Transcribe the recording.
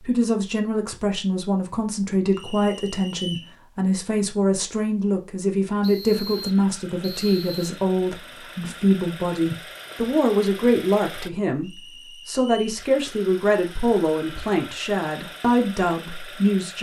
Kutuzov's general expression was one of concentrated, quiet attention, and his face wore a strained look as if he found it difficult to master the fatigue of his old and feeble body. The war was a great lark to him, so that he scarcely regretted polo and planked shad. "I dub," mused